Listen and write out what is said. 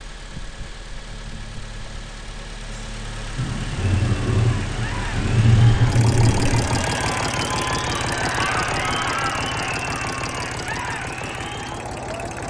(no speech)